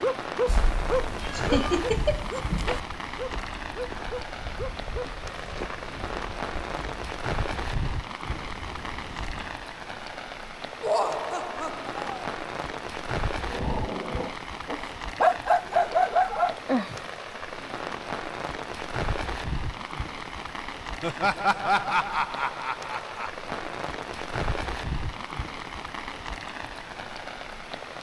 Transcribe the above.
(no speech)